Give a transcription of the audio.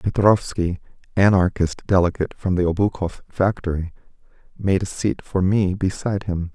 Petrovsky, anarchist delegate from the Obukhov factory, made a seat for me beside him.